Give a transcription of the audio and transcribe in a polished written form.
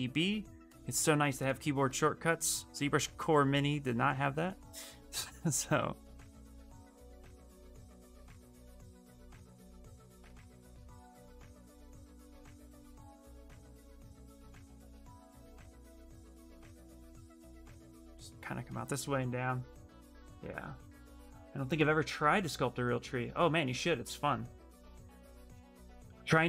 ZB. It's so nice to have keyboard shortcuts. ZBrush Core Mini did not have that. So just kind of come out this way and down. Yeah. I don't think I've ever tried to sculpt a real tree. Oh man, you should. It's fun.